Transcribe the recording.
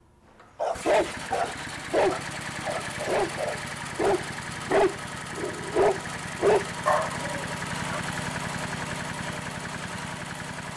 (no speech)